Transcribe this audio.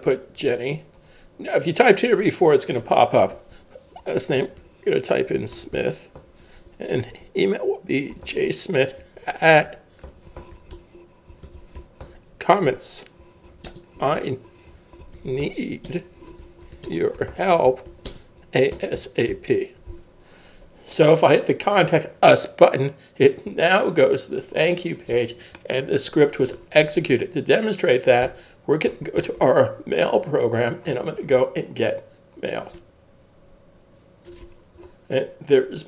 put Jenny. Now, if you typed here before, it's going to pop up. Last name, you're going to type in Smith. And email will be jsmith@comments. I need your help ASAP. So if I hit the Contact Us button, it now goes to the thank you page, and the script was executed. To demonstrate that, we're going to go to our mail program, and I'm going to go and get mail. And there's